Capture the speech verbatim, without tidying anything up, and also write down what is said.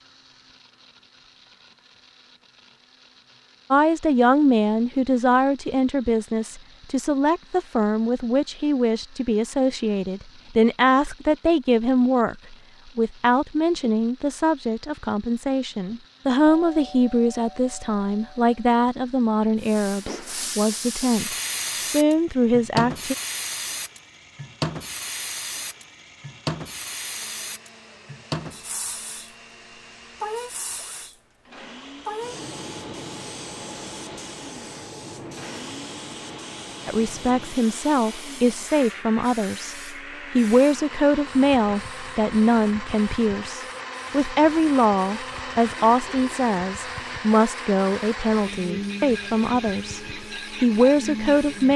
advised a young man who desired to enter business to select the firm with which he wished to be associated, then asked that they give him work, without mentioning the subject of compensation. The home of the Hebrews at this time, like that of the modern Arabs, was the tent. Soon, through his active that respects himself is safe from others. He wears a coat of mail that none can pierce. With every law, as Austin says, must go a penalty, safe from others. He wears a coat of mail